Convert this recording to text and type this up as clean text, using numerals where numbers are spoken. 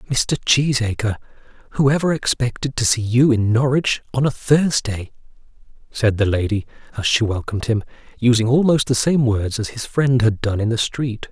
Mr. Cheesacre, whoever expected to see you in Norwich on a Thursday?" said the lady as she welcomed him, using almost the same words as his friend had done in the street.